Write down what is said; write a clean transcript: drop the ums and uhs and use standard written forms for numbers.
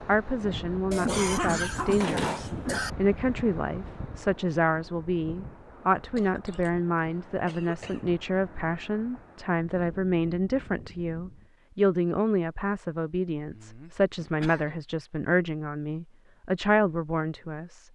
Our position will not be without its dangers. In a country life, such as ours will be, ought we not to bear in mind the evanescent nature of passion, time that I've remained indifferent to you, yielding only a passive obedience, such as my mother has just been urging on me? A child were born to us.